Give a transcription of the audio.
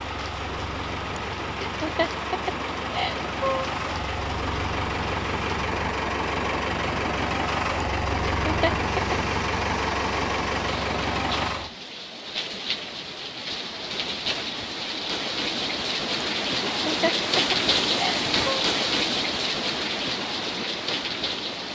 (no speech)